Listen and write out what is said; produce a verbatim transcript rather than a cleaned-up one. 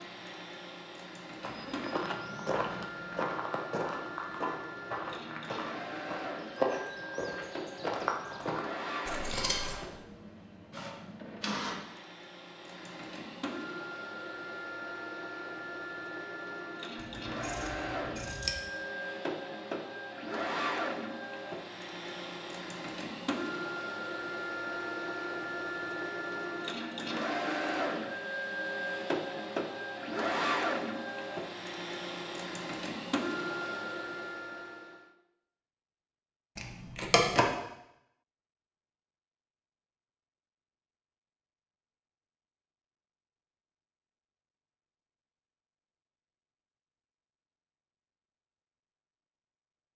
(no speech)